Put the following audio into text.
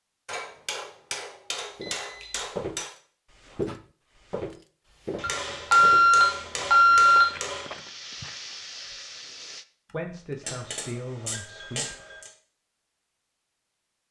Whence didst thou steal thy sweet